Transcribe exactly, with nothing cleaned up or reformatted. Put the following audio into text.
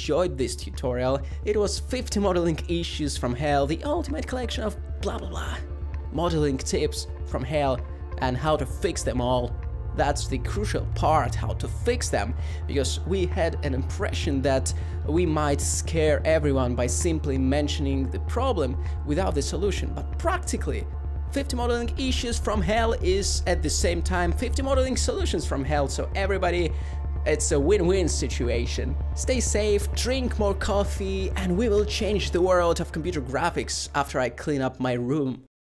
enjoyed this tutorial. It was fifty modeling issues from hell, the ultimate collection of blah blah blah. Modeling tips from hell and how to fix them all. That's the crucial part, how to fix them, because we had an impression that we might scare everyone by simply mentioning the problem without the solution, but practically fifty modeling issues from hell is at the same time fifty modeling solutions from hell, so everybody, it's a win-win situation. Stay safe, drink more coffee, and we will change the world of computer graphics after I clean up my room.